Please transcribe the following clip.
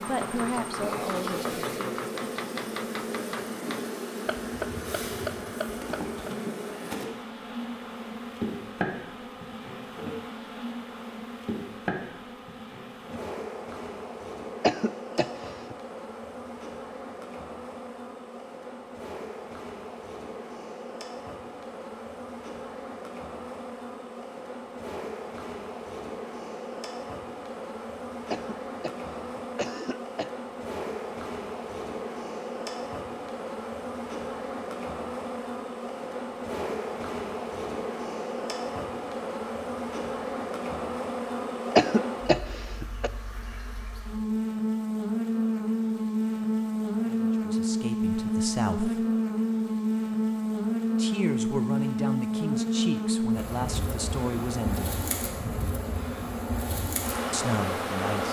But perhaps I'll always miss you. South. Tears were running down the king's cheeks when at last the story was ended. Snow and ice